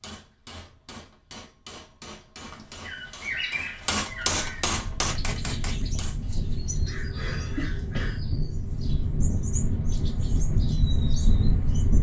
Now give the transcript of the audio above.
(no speech)